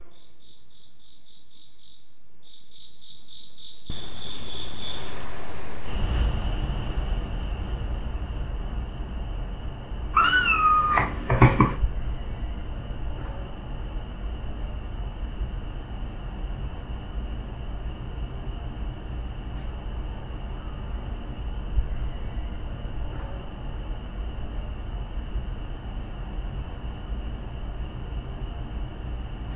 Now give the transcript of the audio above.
(no speech)